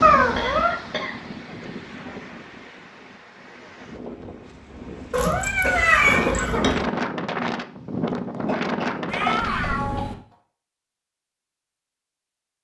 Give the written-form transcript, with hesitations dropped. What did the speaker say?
(no speech)